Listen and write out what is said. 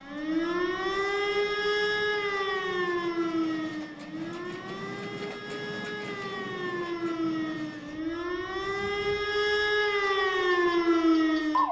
(no speech)